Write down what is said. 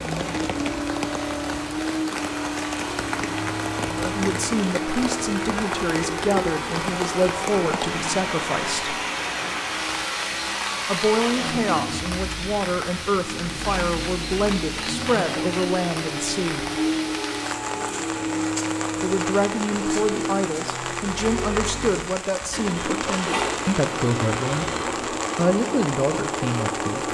He had seen the priests and dignitaries gathered when he was led forward to be sacrificed. A boiling chaos in which water and earth and fire were blended, spread over land and sea. They were dragging him toward the idols, and Jim understood what that scene portended. Isn't that cool, Hardware? My little daughter came up to